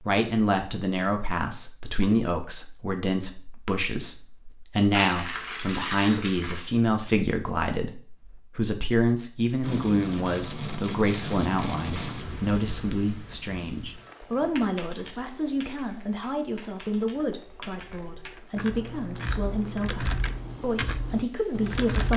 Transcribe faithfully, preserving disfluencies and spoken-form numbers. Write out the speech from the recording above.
Right and left of the narrow pass between the oaks were dense bushes, and now from behind these a female figure glided, whose appearance even in the gloom was, though graceful in outline, noticeably strange. "Run, my lord, as fast as you can, and hide yourself in the wood," cried Broad, and he began to swell himself out. Voice, and he couldn't be here for some